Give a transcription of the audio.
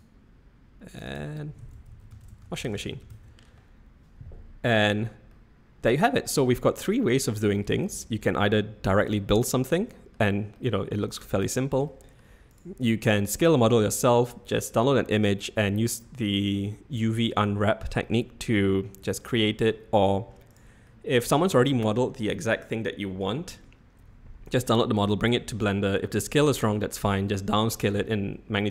and washing machine. And there you have it. So we've got 3 ways of doing things. You can either directly build something and it looks fairly simple. You can scale a model yourself, just download an image and use the UV unwrap technique to just create it. Or if someone's already modeled the exact thing that you want, just download the model, bring it to Blender. If the scale is wrong, that's fine. Just downscale it in magnitude